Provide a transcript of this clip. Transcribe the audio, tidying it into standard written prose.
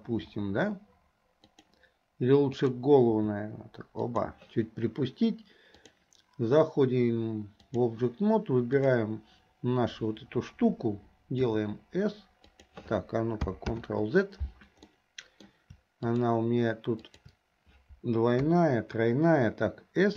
Пустим, да? Или лучше голову, наверное. Так, оба. Чуть припустить. Заходим в Object Mode, выбираем нашу вот эту штуку, делаем S. Так, а ну-ка, Ctrl-Z. Она у меня тут двойная, тройная. Так, S.